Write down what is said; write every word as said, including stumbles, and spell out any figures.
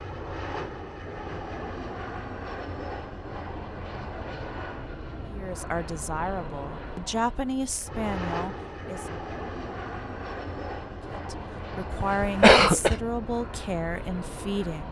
Ears are desirable. The Japanese Spaniel is requiring considerable care in feeding.